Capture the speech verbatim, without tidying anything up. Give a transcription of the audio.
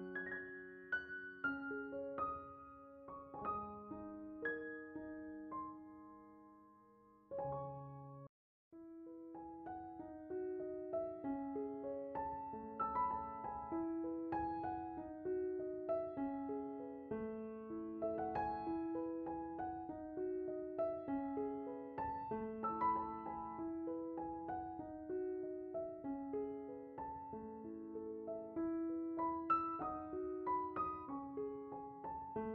(no speech)